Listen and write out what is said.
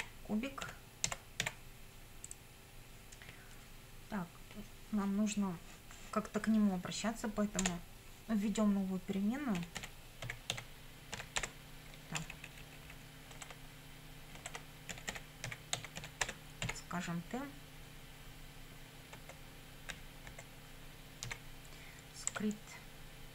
кубик. Так, нам нужно как-то к нему обращаться, поэтому введем новую переменную. Так. Скажем t. Скрипт